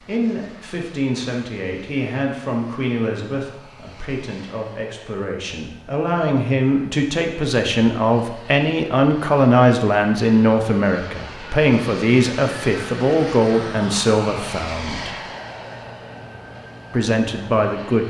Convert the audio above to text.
In 1578 he had from Queen Elizabeth a patent of exploration, allowing him to take possession of any uncolonized lands in North America, paying for these a fifth of all gold and silver found, presented by the good